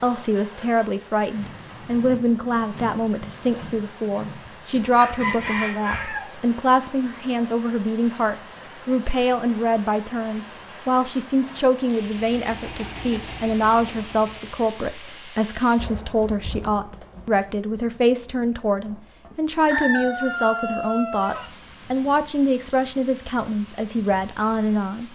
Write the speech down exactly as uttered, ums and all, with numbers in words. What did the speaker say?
Elsie was terribly frightened, and would have been glad at that moment to sink through the floor. She dropped her book in her lap, and clasping her hands over her beating heart, grew pale and red by turns, while she seemed choking with the vain effort to speak and acknowledge herself the culprit, as conscience told her she ought. She erected, with her face turned toward him, and tried to amuse herself with her own thoughts, and watching the expression of his countenance as he read on and on.